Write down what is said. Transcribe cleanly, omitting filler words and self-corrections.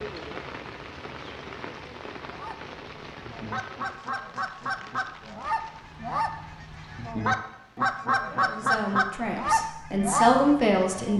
Zone of tramps, and seldom fails to